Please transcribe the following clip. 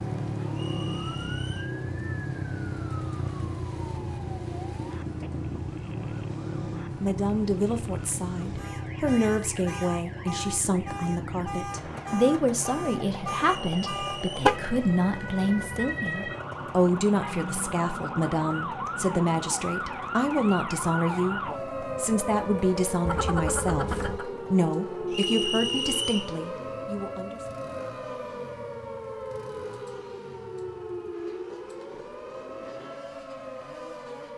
Madame de Villefort sighed. Her nerves gave way, and she sunk on the carpet. They were sorry it had happened, but they could not blame Sylvia. "Oh, do not fear the scaffold, madame," said the magistrate. "I will not dishonor you, since that would be dishonor to myself. No, if you've heard me distinctly, you will understand."